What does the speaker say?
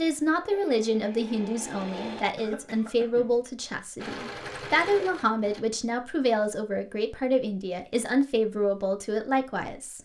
It is not the religion of the Hindus only that is unfavorable to chastity. That of Muhammad, which now prevails over a great part of India, is unfavorable to it likewise.